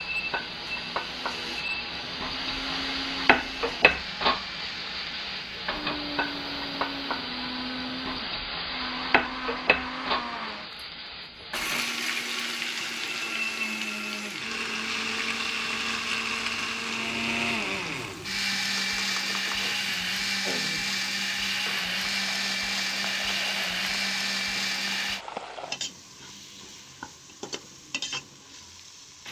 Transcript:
(no speech)